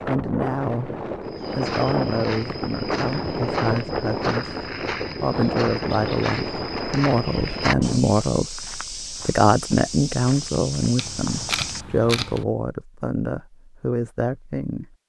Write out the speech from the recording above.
And now, as dawn rose from her countless highest heavens, harbinger of light alike, mortals and immortals, the gods met in council, and with them Jove, the lord of thunder, who is their king.